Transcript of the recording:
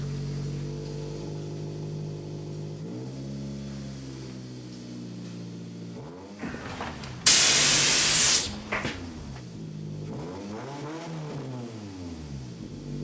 (no speech)